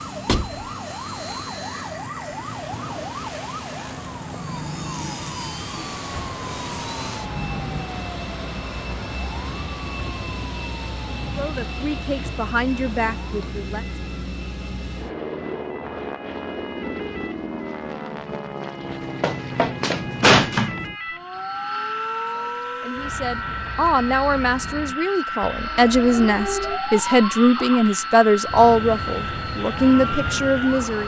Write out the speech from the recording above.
Throw the 3 cakes behind your back with your left hand. And he said, "Ah, now our master is really calling." Edge of his nest, his head drooping and his feathers all ruffled, looking the picture of misery.